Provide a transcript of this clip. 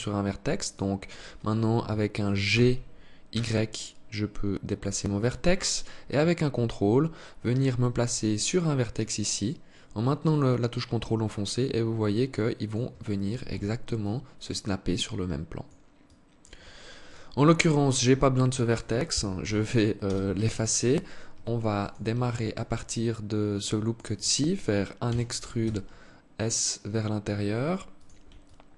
sur un vertex. Donc maintenant avec un GY, je peux déplacer mon vertex et avec un contrôle, venir me placer sur un vertex ici, en maintenant la touche contrôle enfoncée, et vous voyez qu'ils vont venir exactement se snapper sur le même plan. En l'occurrence, j'ai pas besoin de ce vertex, je vais l'effacer. On va démarrer à partir de ce loop cut-ci, faire un extrude S vers l'intérieur.